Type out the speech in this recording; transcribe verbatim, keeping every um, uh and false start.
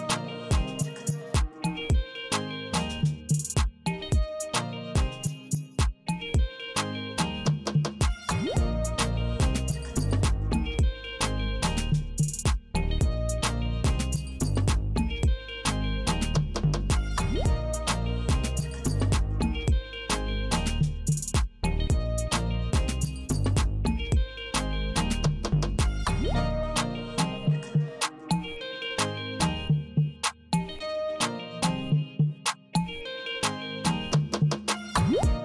(no speech)